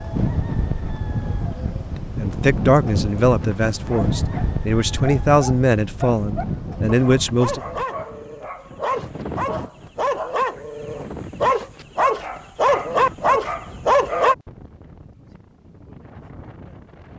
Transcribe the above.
And thick darkness enveloped the vast forest, in which 20,000 men had fallen, and in which most...